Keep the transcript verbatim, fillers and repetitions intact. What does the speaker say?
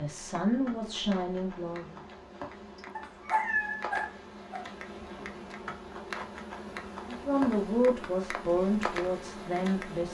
The sun was shining long. From the wood was borne towards them this